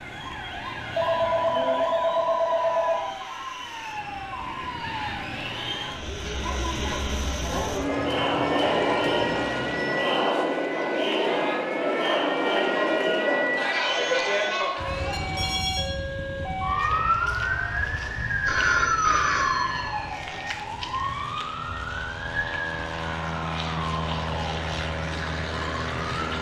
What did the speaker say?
(no speech)